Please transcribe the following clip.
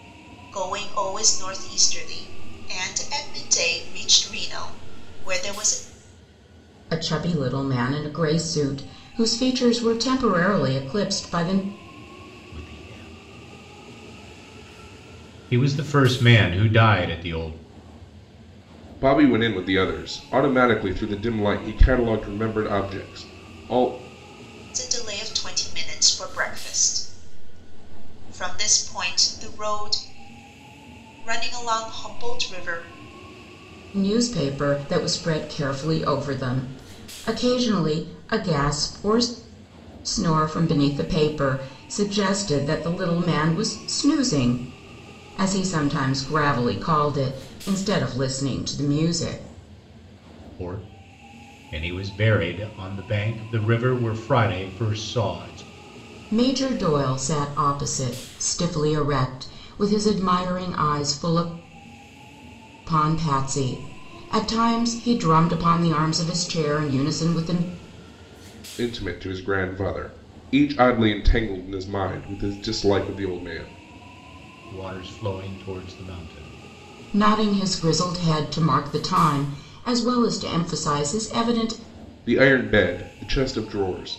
going always northeasterly, and at midday reached Reno, where there was a chubby little man in a gray suit whose features were temporarily eclipsed by the... He was the first man who died at the old... Bobby went in with the others. Automatically, through the dim light, he cataloged remembered objects. It's a delay of 20 minutes for breakfast. From this point, the road, running along Humboldt River, newspaper that was spread carefully over them. Occasionally, a gasp or snore from beneath the paper suggested that the little man was snoozing, as he sometimes gravelly called it, instead of listening to the music. And he was buried on the bank of the river where Friday first saw it. Major Doyle sat opposite, stiffly erect, with his admiring eyes full upon Patsy. At times he drummed upon the arms of his chair in unison with him, intimate to his grandfather, each oddly entangled in his mind with his dislike of the old man. Waters flowing towards the mountain. Nodding his grizzled head to mark the time, as well as to emphasize his evident... The iron bed, the chest of drawers,